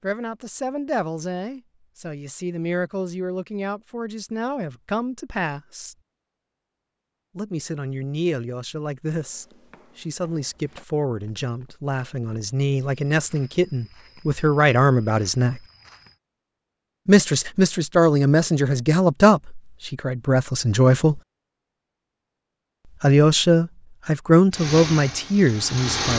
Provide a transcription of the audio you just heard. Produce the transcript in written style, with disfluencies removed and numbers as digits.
Driven out the 7 devils, eh? So you see the miracles you were looking out for just now have come to pass. Let me sit on your knee, Alyosha, like this. She suddenly skipped forward and jumped, laughing on his knee like a nestling kitten, with her right arm about his neck. Mistress, darling, a messenger has galloped up, she cried, breathless and joyful. Alyosha, I've grown to love my tears, and he smiled